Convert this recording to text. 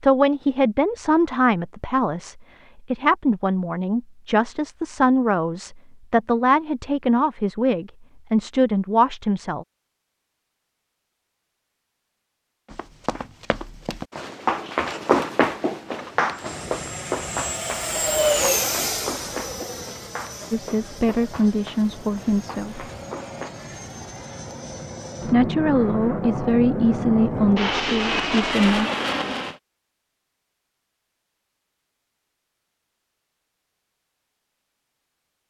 So when he had been some time at the palace, it happened one morning, just as the sun rose, that the lad had taken off his wig, and stood and washed himself. To set better conditions for himself. Natural law is very easily understood if enough.